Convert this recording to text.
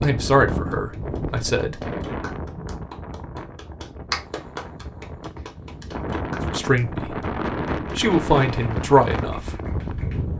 "I'm sorry for her," I said. "Restrained me. She will find him dry enough."